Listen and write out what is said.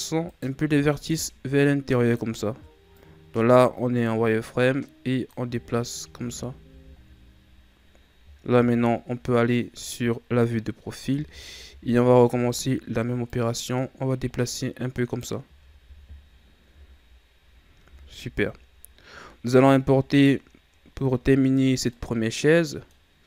sont un peu les vertices vers l'intérieur comme ça. Donc là, on est en wireframe et on déplace comme ça. Là maintenant, on peut aller sur la vue de profil et on va recommencer la même opération. On va déplacer un peu comme ça. Super. Nous allons importer pour terminer cette première chaise.